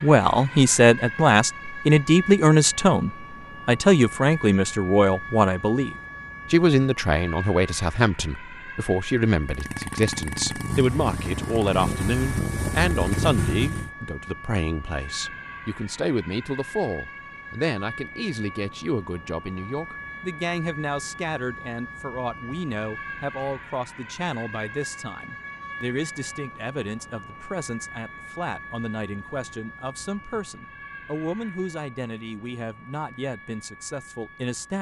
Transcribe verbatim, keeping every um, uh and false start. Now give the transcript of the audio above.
"Well," he said at last, in a deeply earnest tone, "I tell you frankly, Mister Royal, what I believe." She was in the train on her way to Southampton before she remembered its existence. They would market all that afternoon, and on Sunday go to the praying place. "You can stay with me till the fall, and then I can easily get you a good job in New York." The gang have now scattered and, for aught we know, have all crossed the channel by this time. There is distinct evidence of the presence at the flat on the night in question of some person, a woman whose identity we have not yet been successful in establishing.